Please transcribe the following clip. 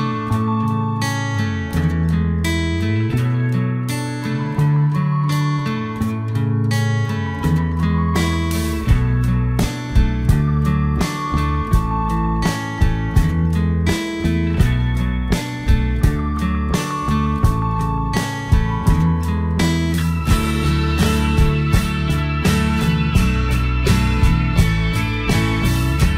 (no speech)